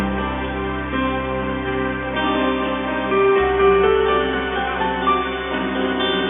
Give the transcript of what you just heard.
(no speech)